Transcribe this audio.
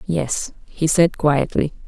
"Yes," he said quietly.